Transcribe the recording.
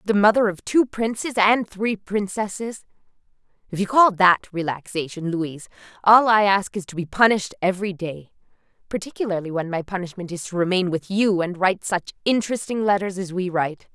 the mother of 2 princes and 3 princesses. If you call that relaxation, Louise, all I ask is to be punished every day, particularly when my punishment is to remain with you and write such interesting letters as we write.